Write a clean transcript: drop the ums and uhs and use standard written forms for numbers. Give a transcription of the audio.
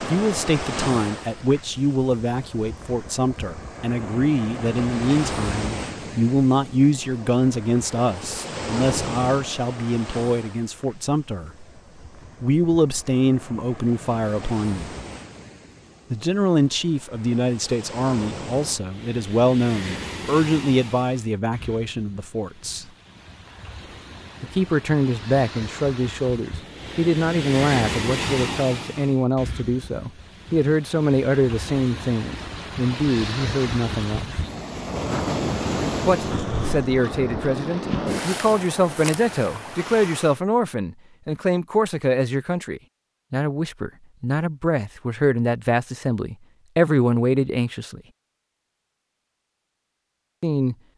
You will state the time at which you will evacuate Fort Sumter and agree that in the meantime you will not use your guns against us unless ours shall be employed against Fort Sumter. We will abstain from opening fire upon you. The General-in-Chief of the United States Army also, it is well known, urgently advised the evacuation of the forts. The keeper turned his back and shrugged his shoulders. He did not even laugh at what would have caused anyone else to do so. He had heard so many utter the same things. Indeed, he heard nothing else. "What?" said the irritated president. "You called yourself Benedetto, declared yourself an orphan, and claimed Corsica as your country." Not a whisper, not a breath was heard in that vast assembly. Everyone waited anxiously.